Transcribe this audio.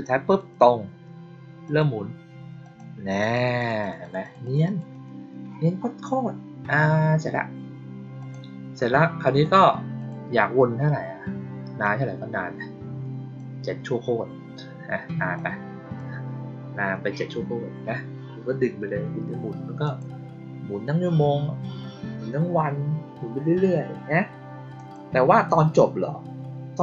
สุดท้ายปุ๊บตรงเริ่มหมุนนะเห็นไหมเนียนโคตรเสร็จแล้วคราวนี้ก็อยากวนเท่าไหร่นานเท่าไหร่ก็นาน7 ชั่วโคตรนานไป7 ชั่วโคตรนะผมก็ดึงไปเลยดึงไปหมุนแล้วก็หมุนทั้งชั่วโมงหมุนทั้งวันหมุนไปเรื่อยๆนะแต่ว่าตอนจบเหรอ